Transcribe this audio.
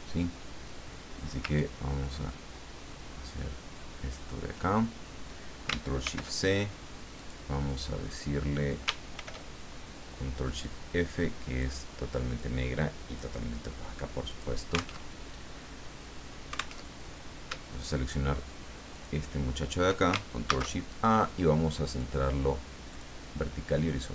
¿sí? Así que vamos a hacer esto de acá, Control Shift C, vamos a decirle Control Shift F, que es totalmente negra y totalmente opaca, por supuesto. Vamos a seleccionar este muchacho de acá, Control Shift A, y vamos a centrarlo vertical y horizontal.